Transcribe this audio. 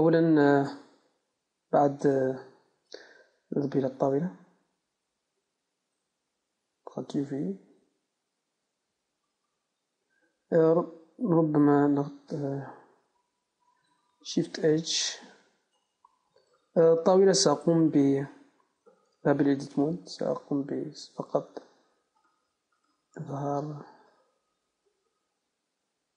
أولا بعد نذهب إلى الطاولة، ربما نضغط Shift H. الطاولة سأقوم بالإيديت مود، سأقوم فقط إظهار